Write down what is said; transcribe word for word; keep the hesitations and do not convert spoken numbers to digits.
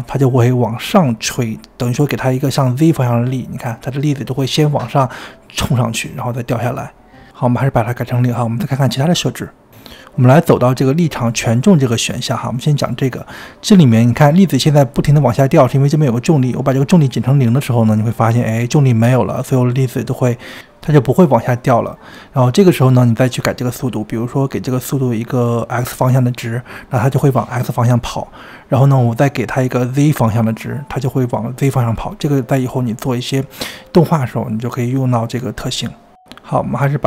它就会往上吹，等于说给它一个向 Z 方向的力，你看它的粒子都会先往上冲上去，然后再掉下来。好，我们还是把它改成零哈，我们再看看其他的设置。我们来走到这个力场权重这个选项哈，我们先讲这个。这里面你看粒子现在不停的往下掉，是因为这边有个重力。我把这个重力减成零的时候呢，你会发现，哎，重力没有了，所有的粒子都会，它就不会往下掉了。然后这个时候呢，你再去改这个速度，比如说给这个速度一个 x 方向的值，那它就会往 x 方向跑。然后呢，我再给它一个 z 方向的值，它就会往 z 方向跑。这个在以后你做一些动画的时候，你就可以用到这个特性。好，我们还是把